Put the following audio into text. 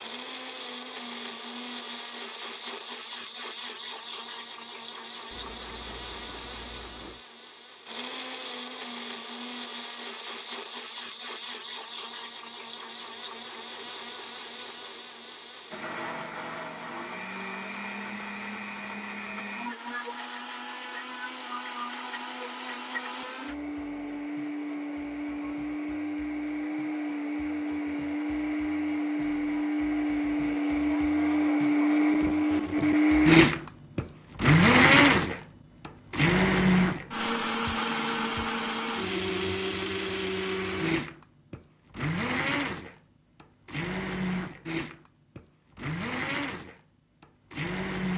(no speech)